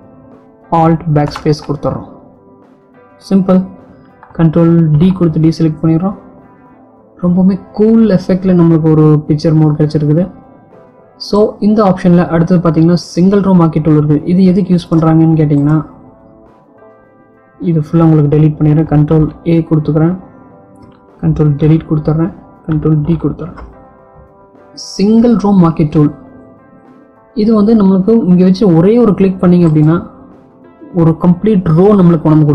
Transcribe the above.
Alt backspace கொடுத்துறோம். Simple. Control D கொடுத்து deselect பண்ணிடுறோம். ரொம்பவே கூல் எஃபெக்டில் நம்மளுக்கு ஒரு பிக்சர் மோட் கிடச்சிருக்குது. ஸோ இந்த ஆப்ஷனில் அடுத்தது பார்த்தீங்கன்னா சிங்கிள் ரோ மார்க்கெட் டூல் இருக்குது. இது எதுக்கு யூஸ் பண்ணுறாங்கன்னு கேட்டிங்கன்னா இது ஃபுல்லாக உங்களுக்கு டெலீட் பண்ணிடுறேன். Control A கொடுத்துக்கிறேன். Control delete கொடுத்துட்றேன். Control D கொடுத்துட்றேன். சிங்கிள் ரோ மார்க்கெட் டூல் இது வந்து நம்மளுக்கு இங்கே வச்சு ஒரே ஒரு கிளிக் பண்ணிங்க அப்படின்னா ஒரு கம்ப்ளீட் ரோ நம்மளுக்கு கொண்டு